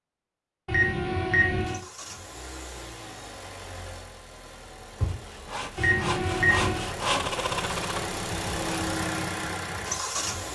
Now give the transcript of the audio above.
(no speech)